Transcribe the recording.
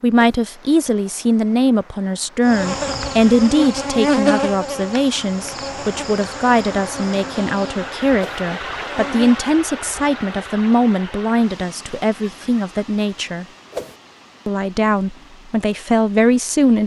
We might have easily seen the name upon her stern, and indeed taken other observations, which would have guided us in making out her character, but the intense excitement of the moment blinded us to everything of that nature. Lie down, when they fell very soon